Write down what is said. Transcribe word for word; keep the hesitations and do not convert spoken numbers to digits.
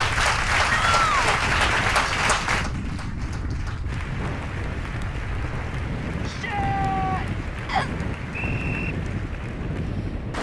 (no speech)